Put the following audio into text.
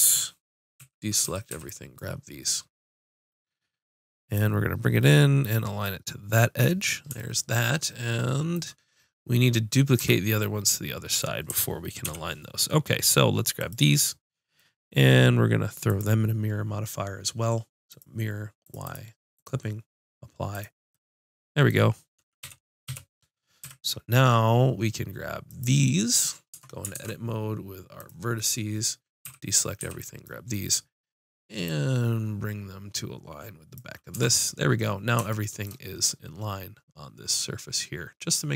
deselect everything, grab these. And we're going to bring it in and align it to that edge. There's that. And we need to duplicate the other ones to the other side before we can align those. Okay, so let's grab these. And we're going to throw them in a mirror modifier as well. So mirror, Y, clipping, apply. There we go. So now we can grab these, go into edit mode with our vertices, deselect everything, grab these, and bring them to align with the back of this. There we go. Now everything is in line on this surface here, just to make